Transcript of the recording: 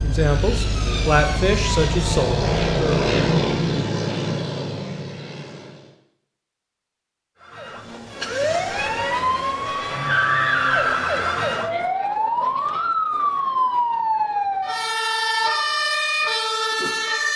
Examples: flatfish such as sole.